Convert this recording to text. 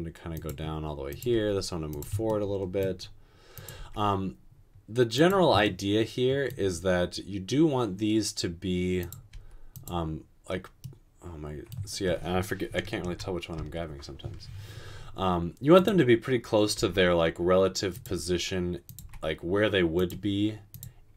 to kind of go down all the way here. This one to move forward a little bit. The general idea here is that you do want these to be like, oh my, see, I forget, I can't really tell which one I'm grabbing sometimes. You want them to be pretty close to their like relative position, like where they would be